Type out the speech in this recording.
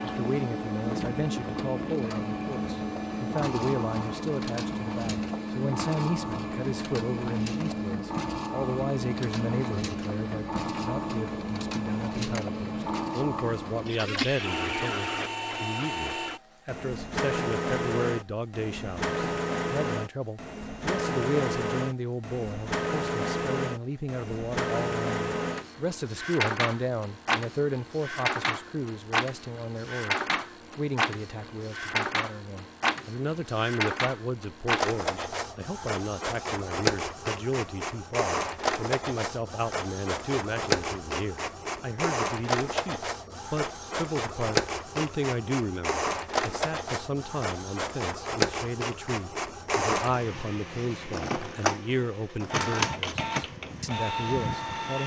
After waiting a few minutes, I ventured to call forward on reports, and found the wheel line was still attached to the back. So when Sam Eastman cut his foot over in the East Woods, all the wiseacres in the neighborhood declared that Buck Whip must be done up in title first. One, of course, brought me out of bed in April in the evening, after a succession of February dog day showers. Never in trouble. The rest of the whales had joined the old bull and were coursing, spurting, and leaping out of the water all around me. The rest of the school had gone down, and the 3rd and 4th officers' crews were resting on their oars, waiting for the attacked whales to break water again. At another time, in the flat woods of Port Orange, I hope I am not taxing my reader's credulity too far in making myself out a man of too imaginative an ear, I heard the bleating of sheep. But, quibbles apart, one thing I do remember. I sat for some time on the fence in the shade of a tree, with an eye upon McCain's swamp and an ear open for bird voices. Daphne Willis,